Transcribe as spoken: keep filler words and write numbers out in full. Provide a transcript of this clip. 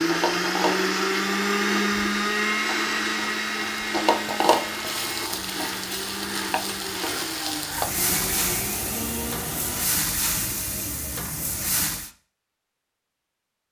(no speech)